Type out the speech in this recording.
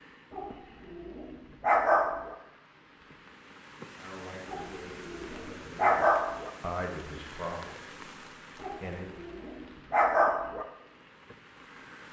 I like to go on the left side of this front, and